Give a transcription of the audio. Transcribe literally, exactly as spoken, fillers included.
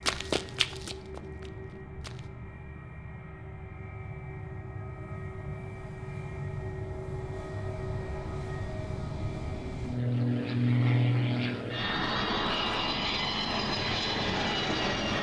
(no speech)